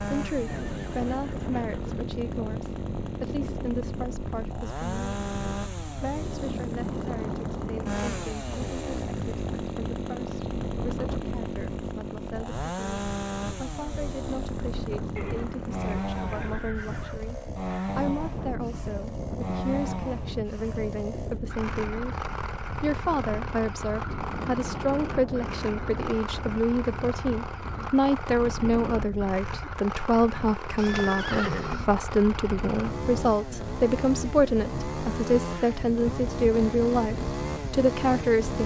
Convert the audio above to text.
In truth, Bernard has merits which he ignores, at least in this first part of his romance. Merits which are necessary to explain the instinct and perspectives that from the first were such a character as Mademoiselle de Fougeray. My father did not appreciate the dainty research about modern luxury. I remarked there also a curious collection of engravings of the same period. Your father, I observed, had a strong predilection for the age of Louis XIV. At night there was no other light than 12 half-candelabra fastened to the wall. Result, they become subordinate, as it is their tendency to do in real life, to the characters they